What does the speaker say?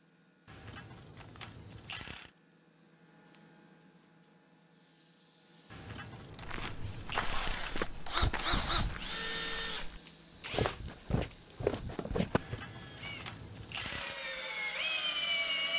(no speech)